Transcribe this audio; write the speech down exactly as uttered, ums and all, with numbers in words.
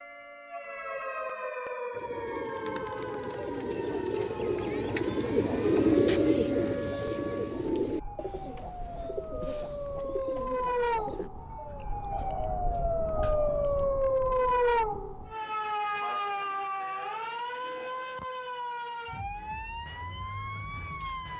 (no speech)